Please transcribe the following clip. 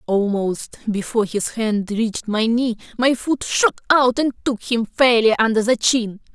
Almost before his hand reached my knee, my foot shot out and took him fairly under the chin.